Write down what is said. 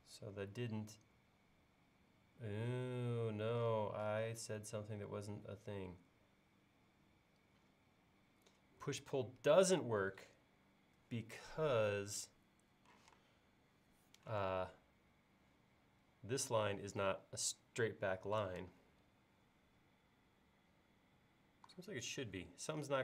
So that didn't... Ooh, no, I said something that wasn't a thing. Push-pull doesn't work because this line is not a straight back line. Seems like it should be. Something's not